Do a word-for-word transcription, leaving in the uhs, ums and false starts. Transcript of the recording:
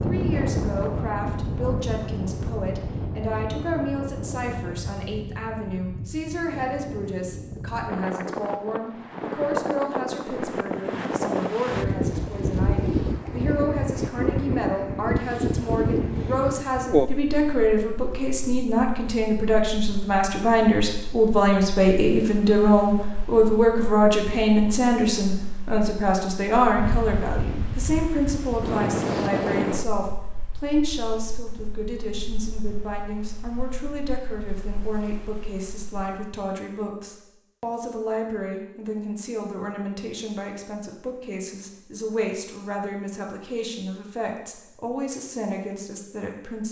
Three years ago, Kraft, Bill Judkins' poet, and I took our meals at Cypher's on eighth Avenue. Caesar had his Brutus, the cotton has its bollworm, the chorus girl has her Pittsburgher, the summer boarder has his poison ivy, the hero has his Carnegie medal, art has its Morgan, the rose has its... To be decorative, a bookcase need not contain the productions of the master binders, old volumes by Yves de Rome, or the work of Roger Payne and Sanderson, unsurpassed as they are in color value. The same principle applies to the library itself. Plain shelves filled with good editions and good bindings are more truly decorative than ornate bookcases lined with tawdry books. The walls of a library, and then conceal their ornamentation by expensive bookcases, is a waste, or rather a misapplication, of effects, always a sin against aesthetic principles.